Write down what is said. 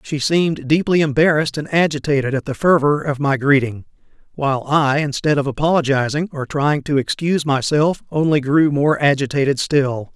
She seemed deeply embarrassed and agitated at the fervor of my greeting, while I, instead of apologizing or trying to excuse myself, only grew more agitated still.